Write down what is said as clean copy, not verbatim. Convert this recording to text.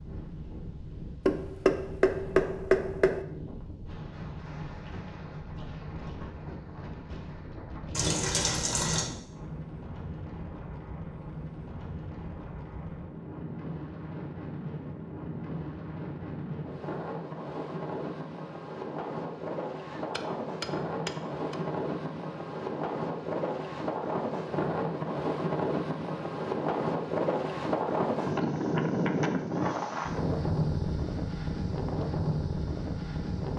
(no speech)